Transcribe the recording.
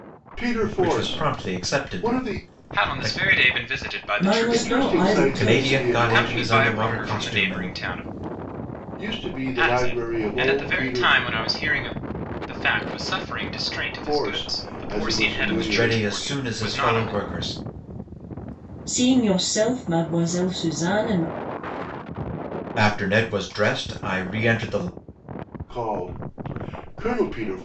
Peter Force. Which was promptly accepted. What are the... Hameln has very day been visited by the troops. Canadian got into the water from the neighboring town of used to be the library of and at the very time when I was hearing of the fact was suffering distraint of his goods. The porcine head of was ready as soon as his fellow workers. Seeing yourself, Mademoiselle Suzanne, and... After Ned was dressed, I re-entered the... Called Colonel Peter